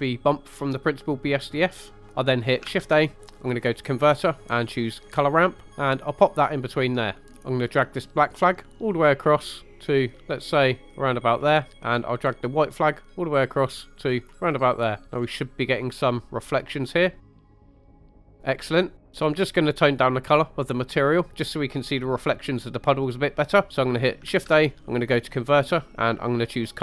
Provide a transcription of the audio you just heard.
the bump from the principal BSDF. I'll then hit Shift A, I'm going to go to Converter and choose Color Ramp, and I'll pop that in between there. I'm going to drag this black flag all the way across to, let's say, around about there, and I'll drag the white flag all the way across to around about there. Now we should be getting some reflections here. Excellent. So I'm just going to tone down the colour of the material just so we can see the reflections of the puddles a bit better. So I'm going to hit Shift A, I'm going to go to Converter, and I'm going to choose